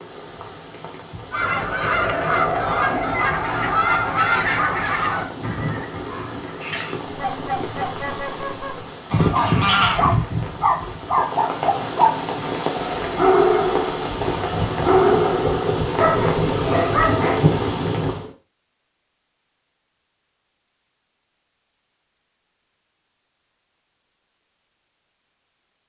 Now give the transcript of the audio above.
(no speech)